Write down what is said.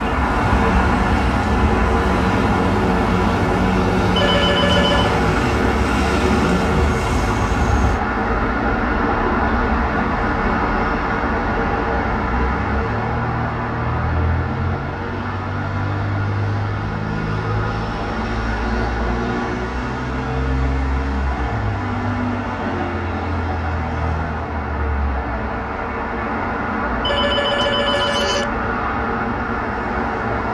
(no speech)